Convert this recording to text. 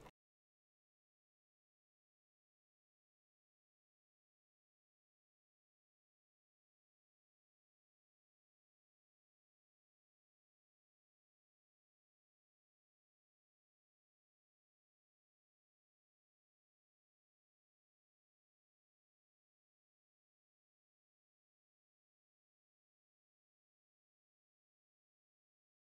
(no speech)